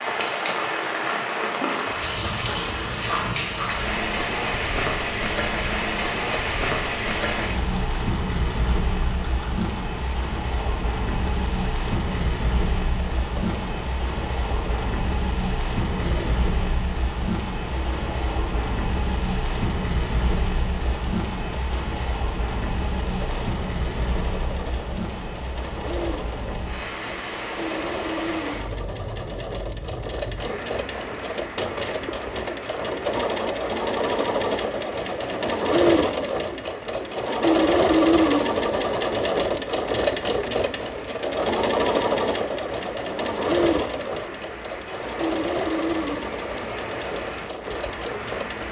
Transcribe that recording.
(no speech)